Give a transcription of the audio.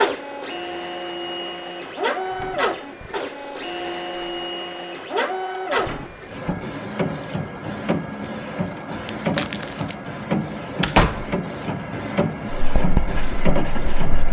(no speech)